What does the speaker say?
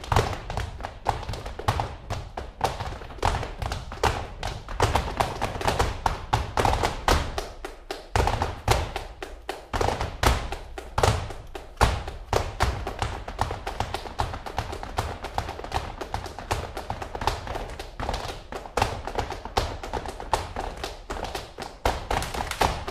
(no speech)